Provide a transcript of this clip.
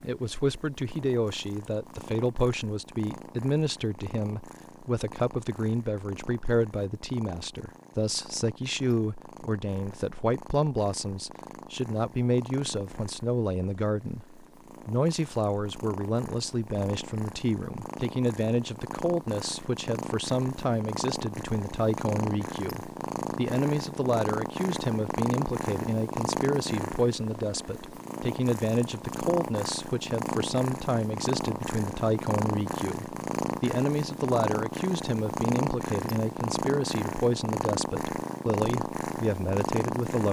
It was whispered to Hideyoshi that the fatal potion was to be administered to him with a cup of the green beverage prepared by the tea master. Thus, Sekishu ordained that white plum blossoms should not be made use of when snow lay in the garden. Noisy flowers were relentlessly banished from the tea room, taking advantage of the coldness which had for some time existed between the Taiko and Rikyū. The enemies of the latter accused him of being implicated in a conspiracy to poison the despot, taking advantage of the coldness which had for some time existed between the Taiko and Rikyū. The enemies of the latter accused him of being implicated in a conspiracy to poison the despot. Lily, we have meditated with the